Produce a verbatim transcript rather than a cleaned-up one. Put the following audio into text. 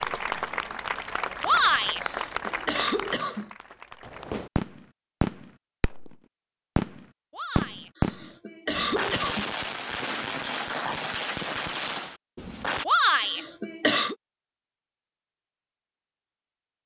(no speech)